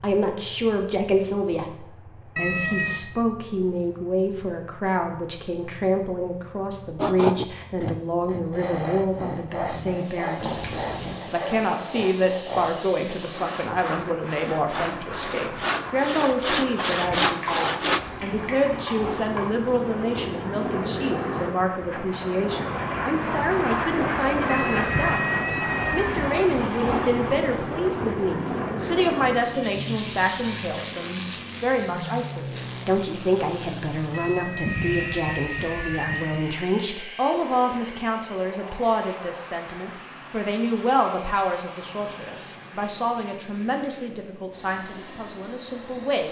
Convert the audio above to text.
I am not sure of Jack and Sylvia." As he spoke, he made way for a crowd which came trampling across the bridge and along the river wall by the D'Orsay barracks. "I cannot see that our going to the sunken island would enable our friends to escape." Grandma was pleased that I had called, and declared that she would send a liberal donation of milk and cheese as a mark of appreciation. "I'm sorry I couldn't find it out myself. Mr. Raymond would have been better pleased with me." The city of my destination was back in the hills and very much isolated. "Don't you think I had better run up to see if Jack and Sylvia are well entrenched?" All of Ozma's counselors applauded this sentiment, for they knew well the powers of the sorceress. By solving a tremendously difficult scientific puzzle in a simple way,